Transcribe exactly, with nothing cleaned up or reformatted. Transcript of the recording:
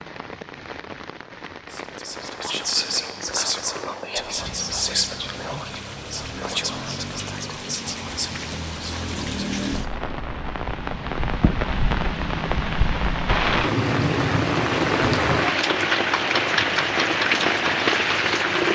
(no speech)